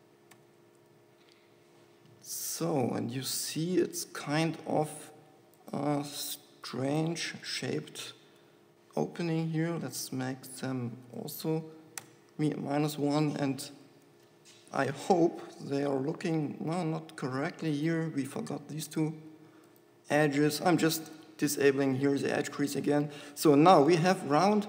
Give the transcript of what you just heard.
So, and you see it's kind of a strange shaped opening here. Let's make them also -1, and I hope they are looking not correctly here. We forgot these two edges. I'm just disabling here the edge crease again. So now we have round